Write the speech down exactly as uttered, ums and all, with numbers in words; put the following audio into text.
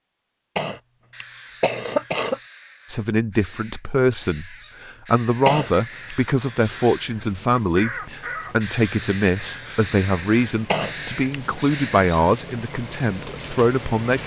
of an indifferent person, and the rather because of their fortunes and family, and take it amiss, as they have reason, to be included by ours in the contempt thrown upon their